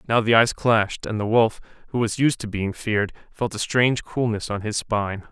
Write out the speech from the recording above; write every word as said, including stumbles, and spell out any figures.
Now the eyes clashed, and the wolf, who was used to being feared, felt a strange coolness on his spine.